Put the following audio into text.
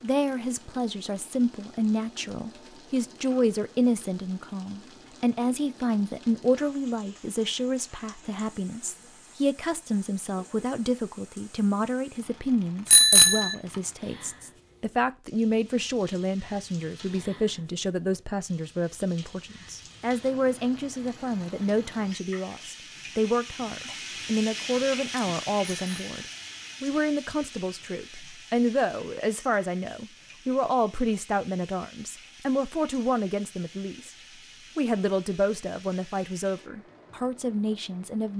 There his pleasures are simple and natural, his joys are innocent and calm, and as he finds that an orderly life is the surest path to happiness, he accustoms himself without difficulty to moderate his opinions as well as his tastes. The fact that you made for sure to land passengers would be sufficient to show that those passengers were of some importance. As they were as anxious as the farmer that no time should be lost, they worked hard, and in a quarter of an hour all was on board. We were in the constable's troop, and though, as far as I know, we were all pretty stout men-at-arms, and were 4 to 1 against them at least, we had little to boast of when the fight was over. Hearts of nations and of